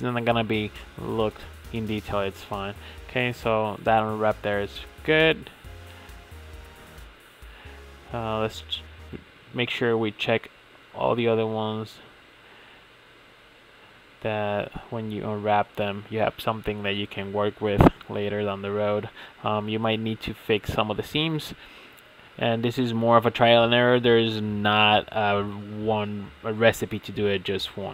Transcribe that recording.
then they're gonna be looked in detail. It's fine. Okay, so that rep there is good. Let's make sure we check all the other ones, that when you unwrap them you have something that you can work with later down the road. You might need to fix some of the seams, and this is more of a trial and error. There is not a recipe to do it just